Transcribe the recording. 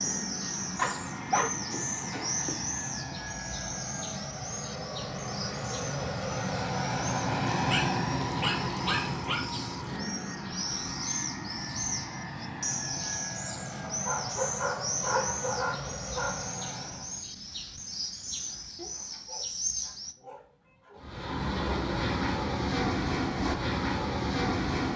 (no speech)